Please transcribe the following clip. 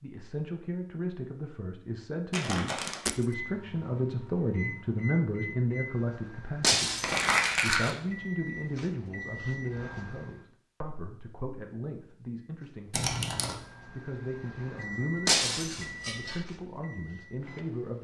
The essential characteristic of the first is said to be the restriction of its authority to the members in their collective capacity, without reaching to the individuals of whom they are composed. Proper to quote at length these interesting passages, because they contain a numerous abridgment of the principal arguments in favor of